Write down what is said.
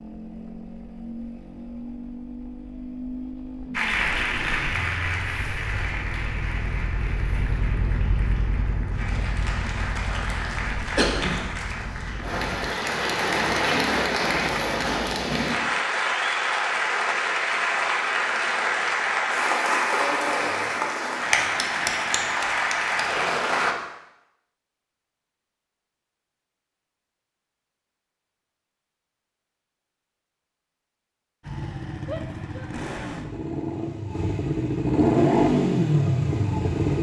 (no speech)